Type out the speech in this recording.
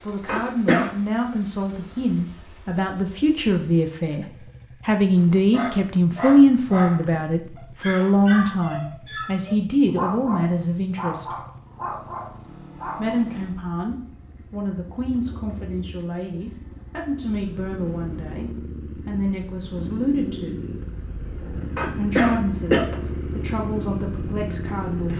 For the Cardinal now consulted him about the future of the affair, having indeed kept him fully informed about it for a long time, as he did of all matters of interest. Madame Campan, one of the Queen's confidential ladies, happened to meet Bernal one day, and the necklace was alluded to. Contrivances, the troubles of the perplexed Cardinal